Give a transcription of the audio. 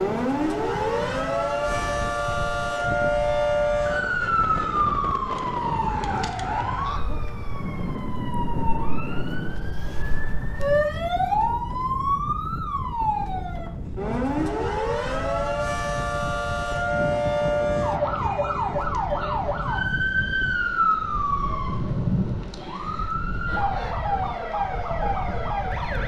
(no speech)